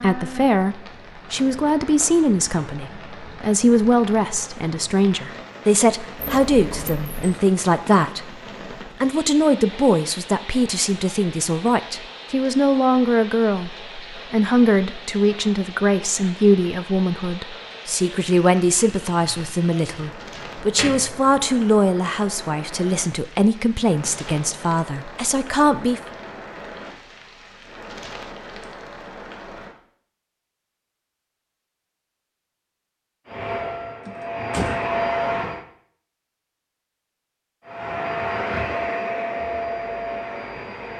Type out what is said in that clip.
At the fair, she was glad to be seen in his company, as he was well-dressed and a stranger. They said "how do" to them and things like that. And what annoyed the boys was that Peter seemed to think this all right. He was no longer a girl, and hungered to reach into the grace and beauty of womanhood. Secretly, Wendy sympathized with them a little, but she was far too loyal a housewife to listen to any complaints against father. As I can't be...